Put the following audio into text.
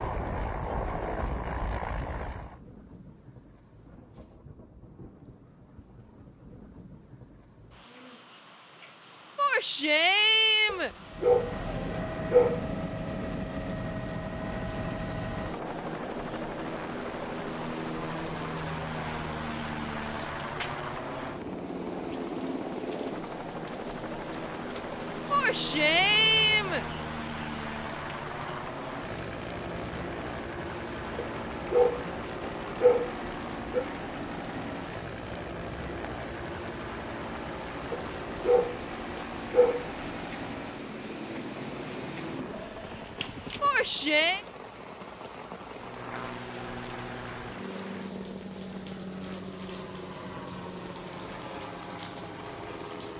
For shame! For shame! For shame!